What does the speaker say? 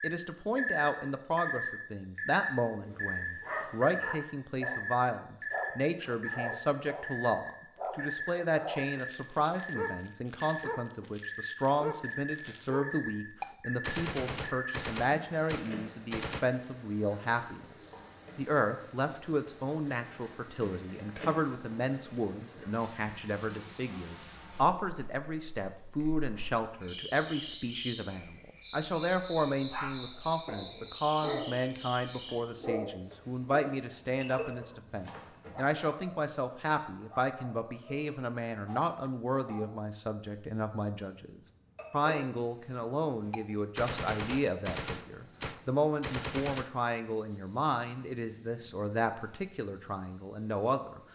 It is to point out in the progress of things that moment when, right taking place of violence, nature became subject to law, to display that chain of surprising events in consequence of which the strong submitted to serve the weak and the people to purchase imaginary ease at the expense of real happiness. The earth, left to its own natural fertility and covered with immense woods that no hatchet ever disfigured, offers at every step food and shelter to every species of animals. I shall therefore maintain with confidence the cause of mankind before the sages who invite me to stand up in its defense, and I shall think myself happy if I can but behave in a manner not unworthy of my subject and of my judges. Triangle can alone give you a just idea of that figure. The moment you form a triangle in your mind, it is this or that particular triangle and no other,